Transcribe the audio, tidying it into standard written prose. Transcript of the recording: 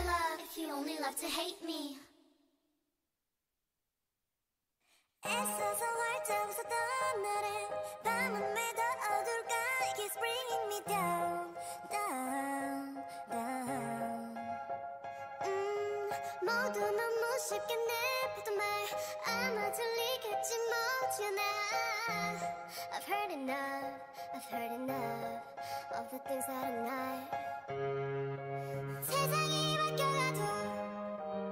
love if you only love to hate me. 애써서 활짝 웃었던 나를 밤은 매도 어둘까. It keeps bringing me down, down, down. 모두 너무 쉽게 내뱉던 말 아마 들리겠지 뭐지나. I've heard enough, I've heard enough of the things that I'm not.